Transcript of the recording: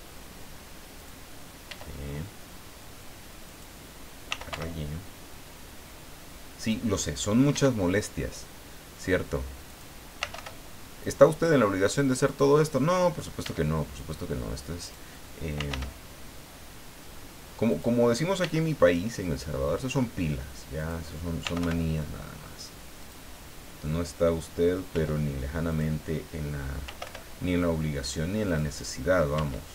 Relleno. Sí, lo sé, son muchas molestias, ¿cierto? ¿Está usted en la obligación de hacer todo esto? No, por supuesto que no, por supuesto que no. Esto es... Como decimos aquí en mi país, en El Salvador, eso son pilas, ya, eso son manías nada más. No está usted, pero ni lejanamente ni en la obligación ni en la necesidad, vamos.